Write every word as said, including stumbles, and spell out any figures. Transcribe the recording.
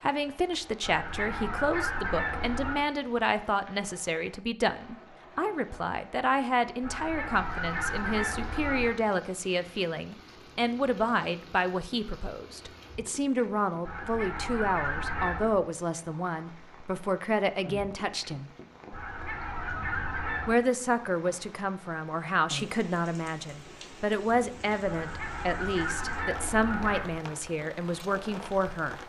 Having finished the chapter, he closed the book and demanded what I thought necessary to be done. I replied that I had entire confidence in his superior delicacy of feeling, and would abide by what he proposed. It seemed to Ronald fully two hours, although it was less than one, before Creta again touched him. Where the succor was to come from, or how, she could not imagine. But it was evident, at least, that some white man was here and was working for her.